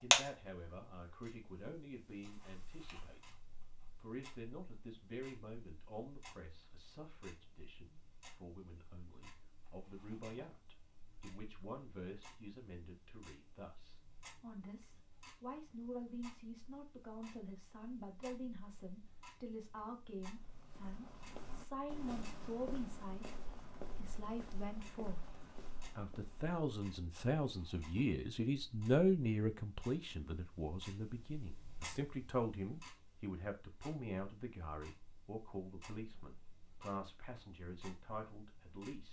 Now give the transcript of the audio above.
That, however, our critic would only have been anticipating, for is there not at this very moment on the press a suffrage edition, for women only, of the Rubaiyat, in which one verse is amended to read thus: On this, wise Nur al-Din ceased not to counsel his son Badr al-Din Hasan till his hour came, and, sighing one throbbing sigh, his life went forth. After thousands and thousands of years, it is no nearer completion than it was in the beginning. I simply told him he would have to pull me out of the gharry or call the policeman. Class passenger is entitled at least